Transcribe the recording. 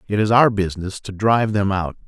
It is our business to drive them out.